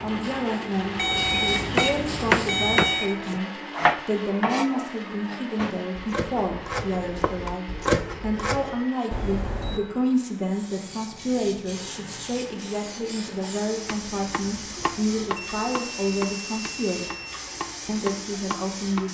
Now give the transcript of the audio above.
On the other hand, it was clear from the guard's statement that the man must have been hidden there before the others arrived, and how unlikely the coincidence that conspirators should stray exactly into the very compartment in which a spy was already concealed, and that he had openly